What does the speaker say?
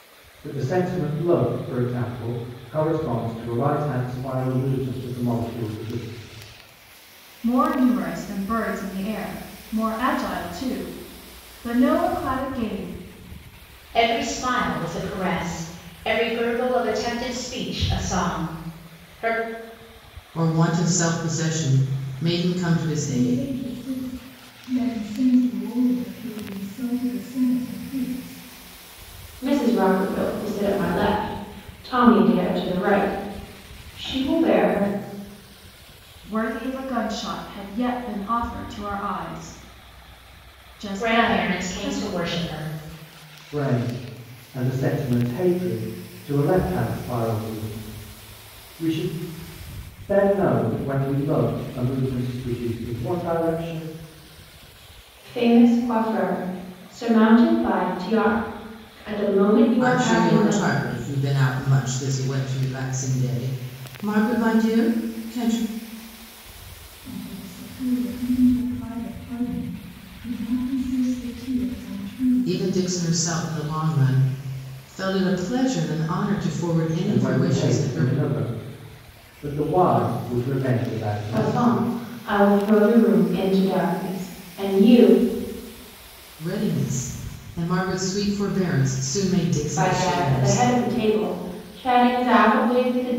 That the sentiment love, for example, corresponds to a right-hand spiral movement of the molecules of this. More numerous than birds in the air, more agile too, but no aquatic game. Every smile was a caress, every gurgle of attempted speech a song. Her want of self-possession made him come to his aid. Mrs. Rockerville will sit at my left, Tommy Dare to the right. She will bear her. Worthy of a gunshot had yet been offered to our eyes. Just grandparents came to worship her. Friends, and the sentiment hatred to a left-hand spiral movement. We should then know that when we love, a movement is produced in what direction? Famous coiffeur, surmounted by tiara. At the moment you are I'm sure you're tired if you've been out much this wet, relaxing day. Margaret, my dear, can't you? Even Dixon herself, in the long run, felt it a pleasure and an honor to forward any of her wishes to her. But the why would remain without her. Alphonse, I will throw the room into darkness, and you. Readiness and Margaret's sweet forbearance soon made Dixon. By the head of the table, chatting as affably as he could